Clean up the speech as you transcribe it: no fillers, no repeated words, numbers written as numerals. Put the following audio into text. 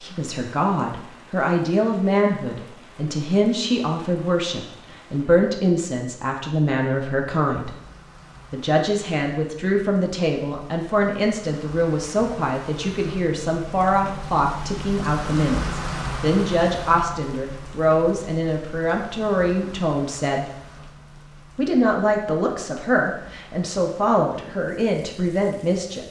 He was her God, her ideal of manhood, and to him she offered worship and burnt incense after the manner of her kind. The judge's hand withdrew from the table, and for an instant the room was so quiet that you could hear some far-off clock ticking out the minutes. Then Judge Ostrander rose and in a peremptory tone said, "We did not like the looks of her, and so followed her in to prevent mischief.